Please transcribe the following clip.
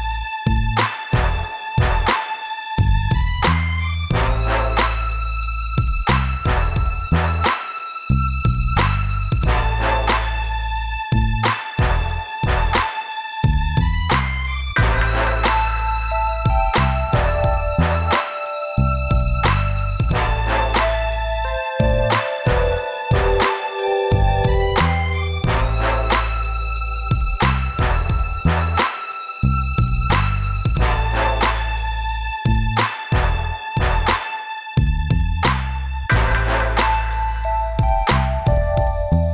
(no speech)